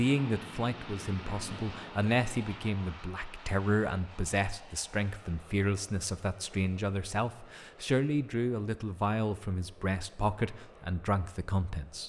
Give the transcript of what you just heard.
seeing that flight was impossible unless he became the Black Terror and possessed the strength and fearlessness of that strange other self, Shirley drew a little vial from his breast pocket and drank the contents.